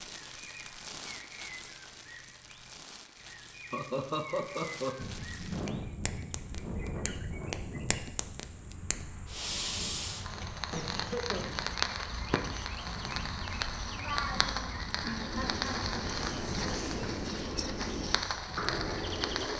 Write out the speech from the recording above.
(no speech)